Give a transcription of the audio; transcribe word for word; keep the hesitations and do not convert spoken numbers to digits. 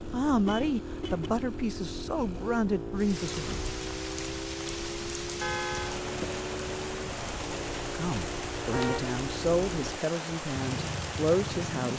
Ah, Marie, the butter piece is so grand it brings us in. Come. Orangutan sold his kettles and pans, closed his house,